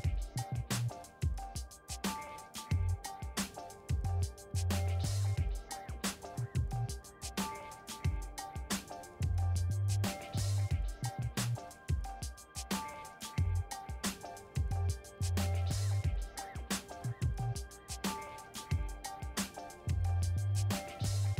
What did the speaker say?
(no speech)